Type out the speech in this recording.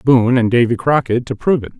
Boone and Davy Crockett to prove it.